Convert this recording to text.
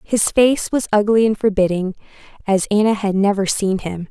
His face was ugly and forbidding, as Anna had never seen him.